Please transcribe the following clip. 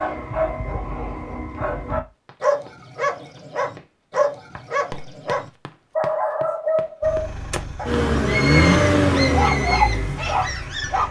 (no speech)